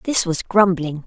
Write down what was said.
This was grumbling.